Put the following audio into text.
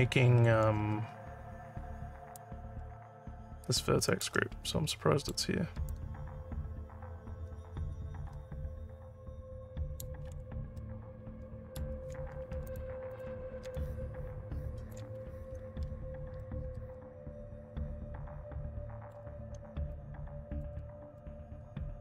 making this vertex group, so I'm surprised it's here.